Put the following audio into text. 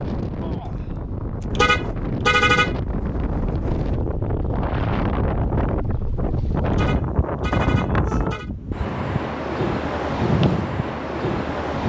(no speech)